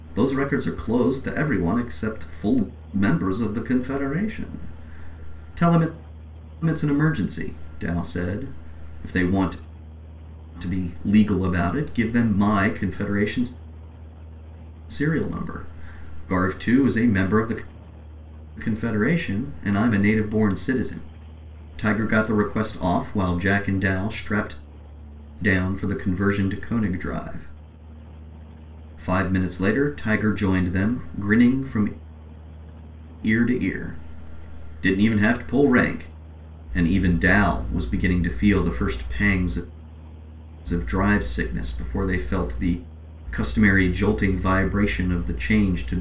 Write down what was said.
Those records are closed to everyone except full members of the Confederation. Tell them it's an emergency, Dao said. If they want to be legal about it, give them my Confederation's serial number. Garv 2 is a member of the Confederation, and I'm a native-born citizen. Tiger got the request off while Jack and Dao strapped down for the conversion to Koenig Drive. 5 minutes later, Tiger joined them, grinning from ear to ear. Didn't even have to pull rank, and even Dao was beginning to feel the first pangs of drive sickness before they felt the customary jolting vibration of the change to